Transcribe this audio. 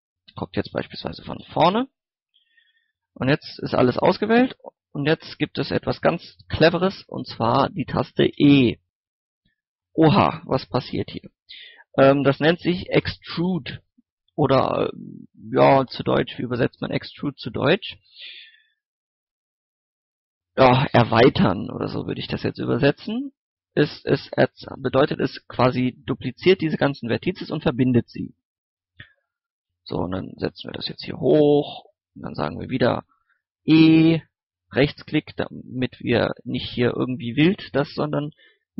Kommt jetzt beispielsweise von vorne. Und jetzt ist alles ausgewählt. Und jetzt gibt es etwas ganz Cleveres, und zwar die Taste E. Oha, was passiert hier? Das nennt sich Extrude. Oder, ja, zu Deutsch, wie übersetzt man Extrude zu Deutsch? Ja, erweitern oder so würde ich das jetzt übersetzen. Bedeutet es quasi, dupliziert diese ganzen Vertices und verbindet sie. So, und dann setzen wir das jetzt hier hoch. Und dann sagen wir wieder E, Rechtsklick, damit wir nicht hier irgendwie wild das, sondern